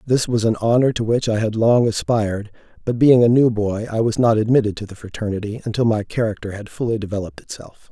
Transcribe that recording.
This was an honor to which I had long aspired, but being a new boy, I was not admitted to the fraternity until my character had fully developed itself.